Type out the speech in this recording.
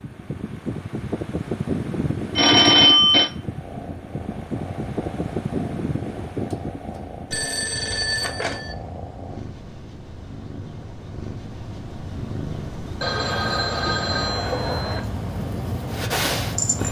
(no speech)